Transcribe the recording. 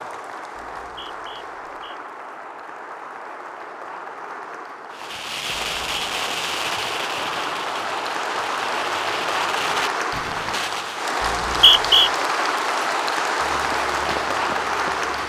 (no speech)